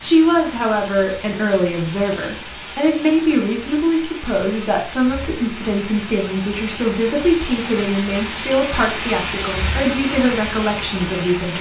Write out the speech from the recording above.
She was, however, an early observer, and it may be reasonably supposed that some of the incidents and feelings which are so vividly painted in the Mansfield Park theatricals are due to her recollections of these